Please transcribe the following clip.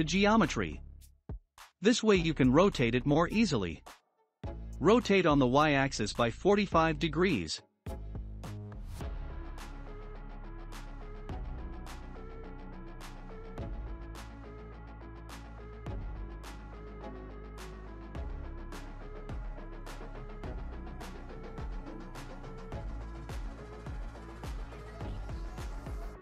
the geometry. This way you can rotate it more easily. Rotate on the y-axis by 45 degrees.